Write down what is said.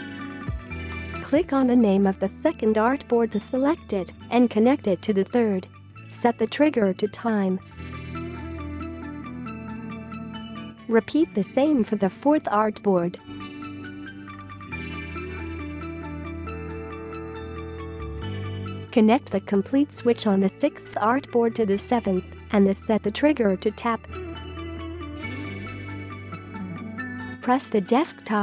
Click on the name of the second artboard to select it and connect it to the third. Set the trigger to time. Repeat the same for the fourth artboard. Connect the complete switch on the sixth artboard to the seventh and set the trigger to tap. Press the desktop